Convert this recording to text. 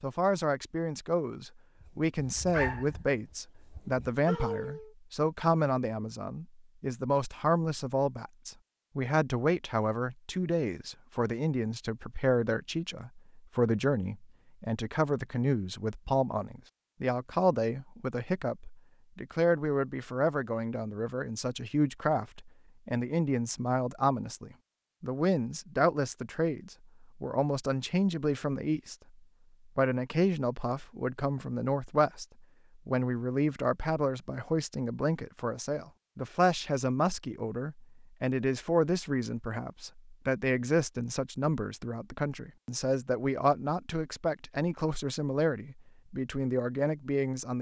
So far as our experience goes, we can say with Bates that the vampire, so common on the Amazon, is the most harmless of all bats. We had to wait, however, 2 days for the Indians to prepare their chicha for the journey and to cover the canoes with palm awnings. The alcalde, with a hiccup, declared we would be forever going down the river in such a huge craft, and the Indians smiled ominously. The winds, doubtless the trades, were almost unchangeably from the east, but an occasional puff would come from the northwest, when we relieved our paddlers by hoisting a blanket for a sail. The flesh has a musky odor, and it is for this reason, perhaps, that they exist in such numbers throughout the country. It says that we ought not to expect any closer similarity between the organic beings on the